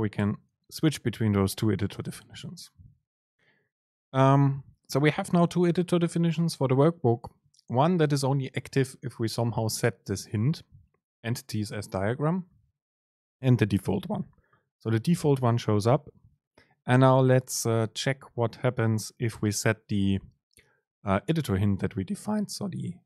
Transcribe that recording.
we can switch between those two editor definitions. So we have now two editor definitions for the workbook. One that is only active if we somehow set this hint entities as diagram, and the default one. So the default one shows up. And now let's check what happens if we set the editor hint that we defined, so the